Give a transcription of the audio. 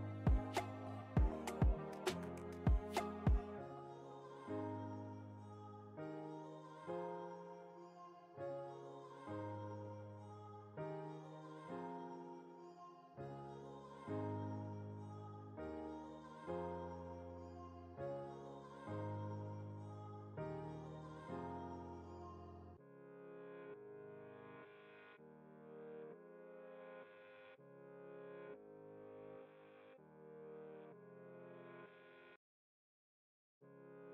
(no speech)